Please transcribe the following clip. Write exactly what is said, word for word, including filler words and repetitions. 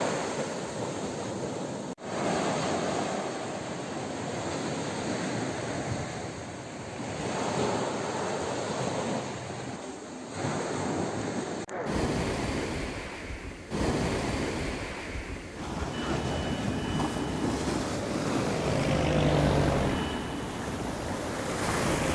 (no speech)